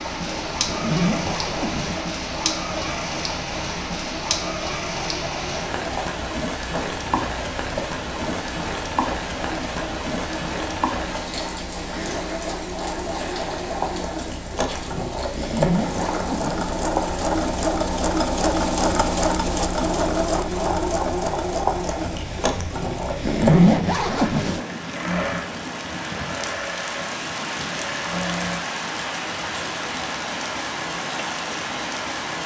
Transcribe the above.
(no speech)